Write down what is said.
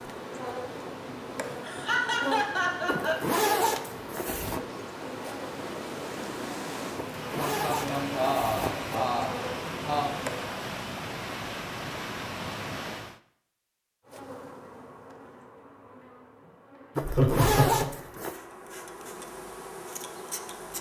(no speech)